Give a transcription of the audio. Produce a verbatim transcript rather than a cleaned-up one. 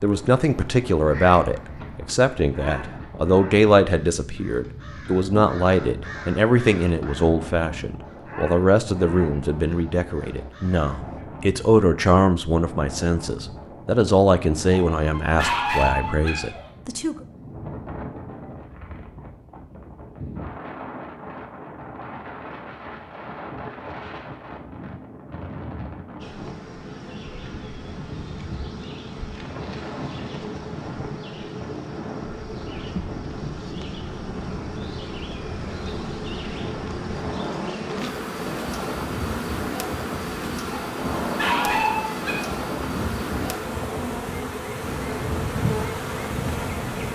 There was nothing particular about it, excepting that, although daylight had disappeared, it was not lighted, and everything in it was old-fashioned, while the rest of the rooms had been redecorated. No, its odor charms one of my senses. That is all I can say when I am asked why I praise it. The two...